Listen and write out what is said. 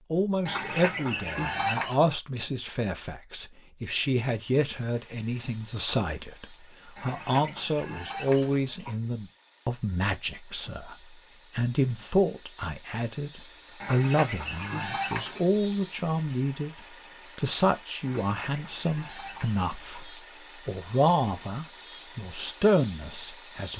Almost every day I asked Mrs. Fairfax if she had yet heard anything decided. Her answer was always in the of magic, sir; and in thought I added, a loving you is all the charm needed, to such you are handsome enough, or rather your sternness has